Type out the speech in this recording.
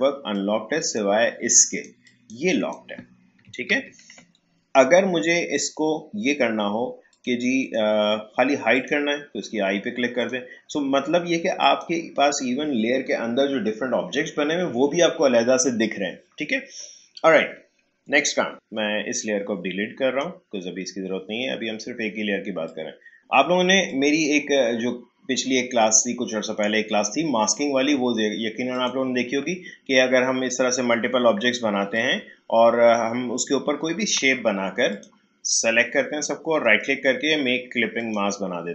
Network unlocked है सिवाय इसके, ये लॉक्ड है, ठीक है। अगर मुझे इसको ये करना हो कि जी खाली हाइड करना है तो इसकी आई पे क्लिक कर दें। सो मतलब ये कि आपके पास इवन लेयर के अंदर जो डिफरेंट ऑब्जेक्ट्स बने हुए वो भी आपको अलहदा से दिख रहे हैं, ठीक है। ऑलराइट, नेक्स्ट काम, मैं इस लेयर को डिलीट कर रहा हूँ बिकॉज अभी इसकी ज़रूरत नहीं है, अभी हम सिर्फ एक ही लेयर की बात कर रहे हैं। आप लोगों ने मेरी एक जो पिछली एक क्लास थी, कुछ अर्सा पहले एक क्लास थी मास्किंग वाली, वो यकीनन आप लोगों ने देखी होगी कि अगर हम इस तरह से मल्टीपल ऑब्जेक्ट्स बनाते हैं और हम उसके ऊपर कोई भी शेप बनाकर सेलेक्ट करते हैं सबको और राइट क्लिक करके मेक क्लिपिंग मास्क बना देते हैं।